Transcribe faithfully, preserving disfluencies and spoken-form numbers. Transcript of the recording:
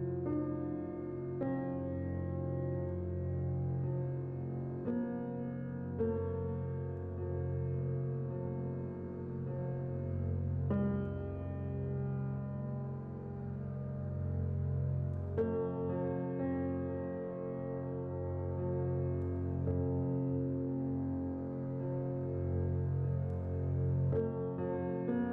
(no speech)